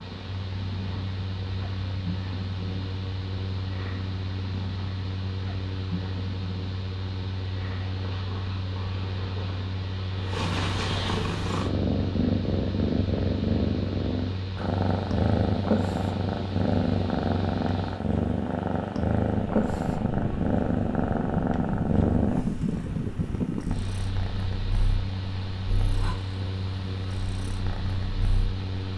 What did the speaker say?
(no speech)